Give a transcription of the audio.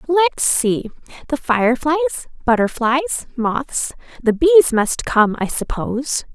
Let's see. The fireflies, butterflies, moths. The bees must come, I suppose.